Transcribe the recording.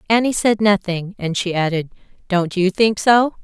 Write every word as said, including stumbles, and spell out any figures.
Annie said nothing, and she added, "Don't you think so?"